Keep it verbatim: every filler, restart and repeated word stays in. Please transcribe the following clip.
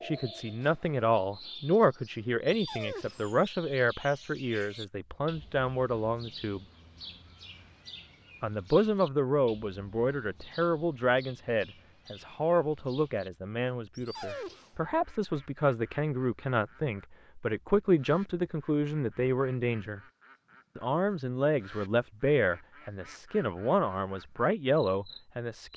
She could see nothing at all, nor could she hear anything except the rush of air past her ears as they plunged downward along the tube. On the bosom of the robe was embroidered a terrible dragon's head, as horrible to look at as the man was beautiful. Perhaps this was because the kangaroo cannot think, but it quickly jumped to the conclusion that they were in danger. The arms and legs were left bare, and the skin of one arm was bright yellow, and the skin